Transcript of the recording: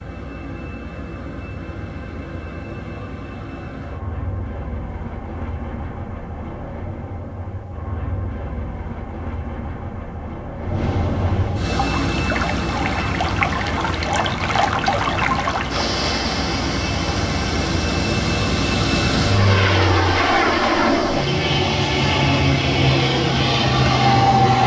(no speech)